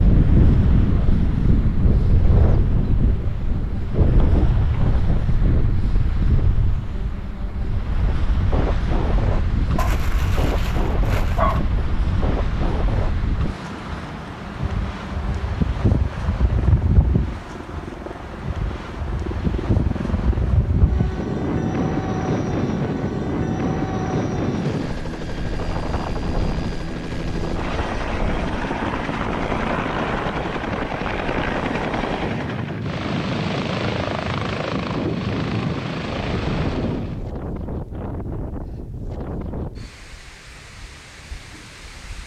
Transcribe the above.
(no speech)